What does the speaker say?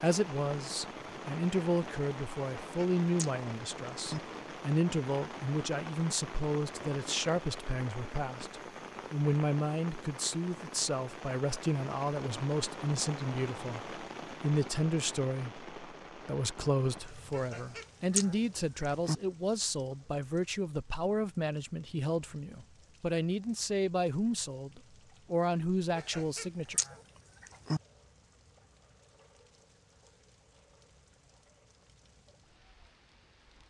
As it was, an interval occurred before I fully knew my own distress, an interval in which I even supposed that its sharpest pangs were past, and when my mind could soothe itself by resting on all that was most innocent and beautiful, in the tender story that was closed forever. And indeed, said Traddles, it was sold by virtue of the power of management he held from you. But I needn't say by whom sold, or on whose actual signature.